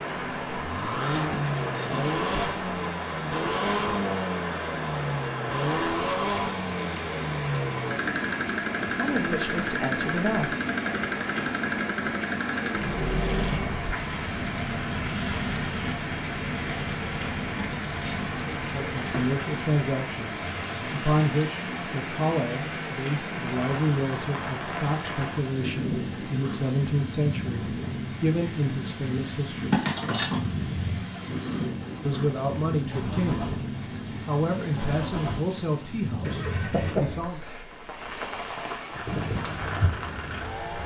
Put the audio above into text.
One of which was to answer the bell. Commercial transactions, upon which the college based the lively narrative of stock speculation in the 17th century, given in his famous history, was without money to obtain it. However, in passing a wholesale tea house, he saw